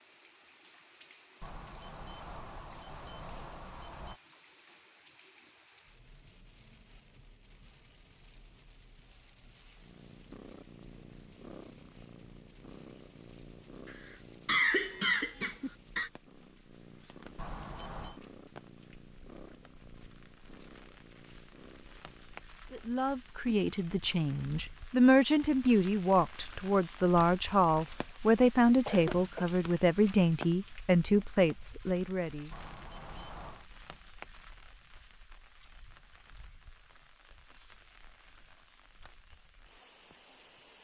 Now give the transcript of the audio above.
Love created the change. The merchant and Beauty walked towards the large hall, where they found a table covered with every dainty and 2 plates laid ready.